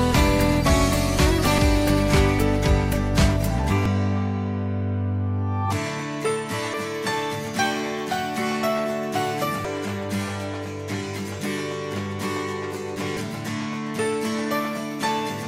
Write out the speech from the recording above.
(no speech)